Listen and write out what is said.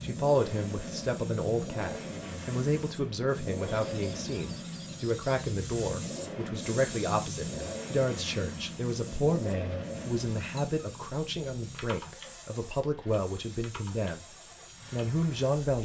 She followed him with the step of an old cat, and was able to observe him without being seen, through a crack in the door, which was directly opposite him. In Godard's church there was a poor man who was in the habit of crouching on the brink of a public well which had been condemned, and on whom Jean Valjean